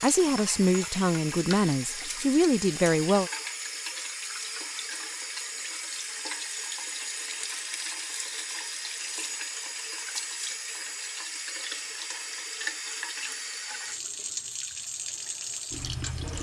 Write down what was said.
As he had a smooth tongue and good manners, he really did very well.